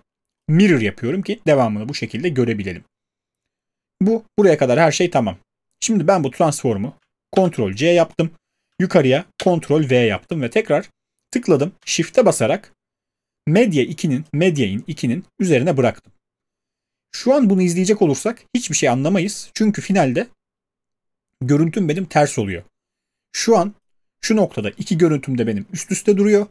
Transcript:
mirror yapıyorum ki devamını bu şekilde görebilelim. Buraya kadar her şey tamam. Şimdi ben bu transformu Ctrl+C yaptım. Yukarıya Ctrl+V yaptım ve tekrar tıkladım. Shift'e basarak Media in 2'nin üzerine bıraktım. Şu an bunu izleyecek olursak hiçbir şey anlamayız. Çünkü finalde görüntüm benim ters oluyor. Şu an şu noktada iki görüntüm de benim üst üste duruyor.